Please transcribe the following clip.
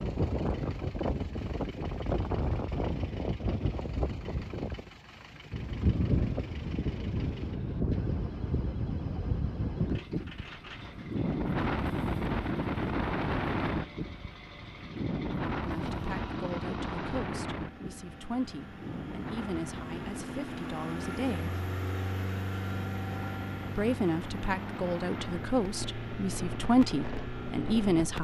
Receive $20 and even as high as $50 a day. Brave enough to pack the gold out to the coast, receive $20 and even as high